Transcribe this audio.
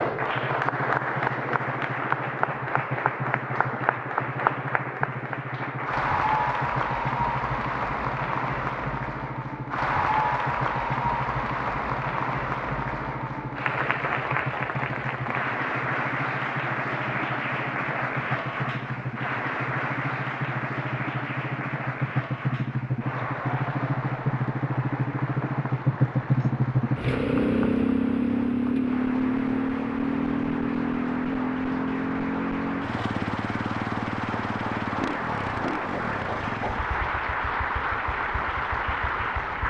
(no speech)